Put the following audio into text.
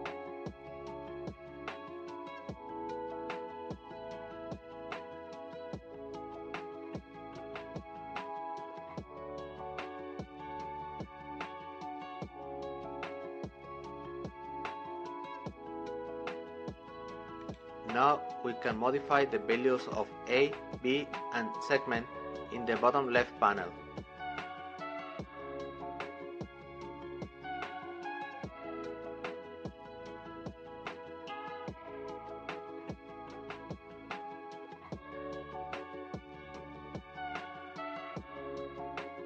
Now we can modify the values of A, B and segment in the bottom left panel.